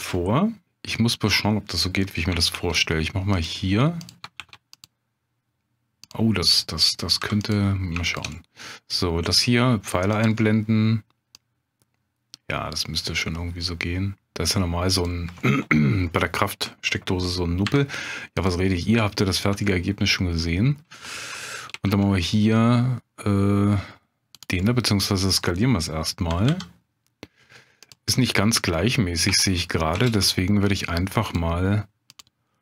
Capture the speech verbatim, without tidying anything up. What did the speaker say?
vor. Ich muss mal schauen, ob das so geht, wie ich mir das vorstelle. Ich mache mal hier. Oh, das, das, das könnte... Mal schauen. So, das hier, Pfeile einblenden. Ja, das müsste schon irgendwie so gehen. Da ist ja normal so ein... bei der Kraftsteckdose so ein Nuppel. Ja, was rede ich? Ihr habt ja das fertige Ergebnis schon gesehen. Und dann machen wir hier äh, den da, beziehungsweise skalieren wir es erstmal. Ist nicht ganz gleichmäßig, sehe ich gerade. Deswegen werde ich einfach mal